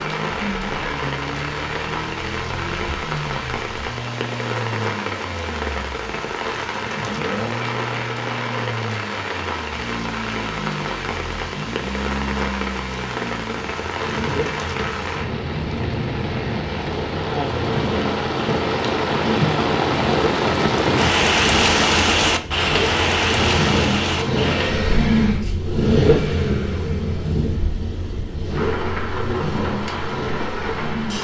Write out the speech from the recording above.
(no speech)